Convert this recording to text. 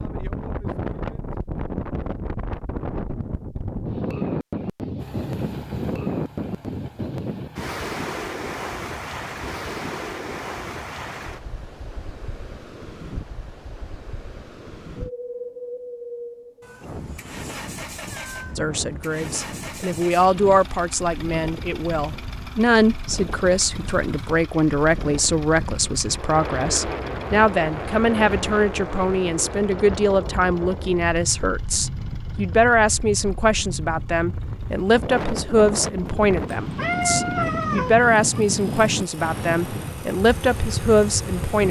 haben wir hier oben ein bisschen Sir, said Griggs, and if we all do our parts like men, it will. None, said Chris, who threatened to break one directly, so reckless was his progress. Now then, come and have a turn at your pony and spend a good deal of time looking at his hurts. You'd better ask me some questions about them, and lift up his hooves and point at them. You'd better ask me some questions about them, and lift up his hooves and point